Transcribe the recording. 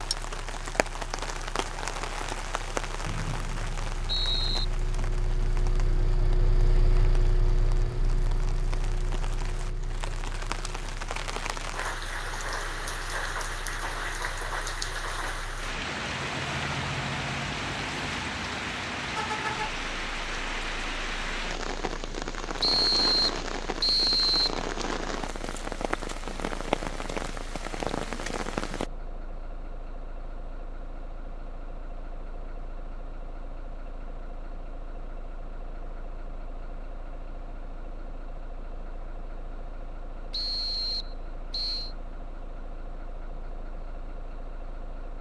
(no speech)